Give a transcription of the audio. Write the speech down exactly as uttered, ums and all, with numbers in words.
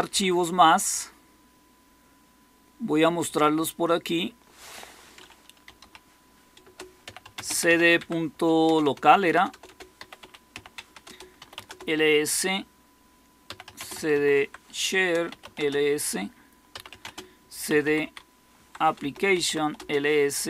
archivos más. Voy a mostrarlos por aquí. cd.local era ls, cd share ls, cd application ls,